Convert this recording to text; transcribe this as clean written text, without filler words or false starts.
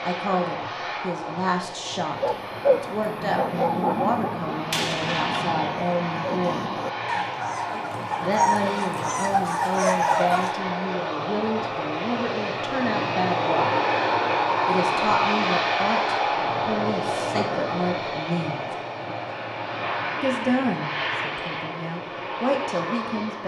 I called it his last shot. It's worked out in a little watercolor on the outside all year. That money and your own vanity, you are willing to deliberately turn out bad water. It has taught me what art, holy, sacred work means. It is done, said Twinkleheels. Wait till he comes back.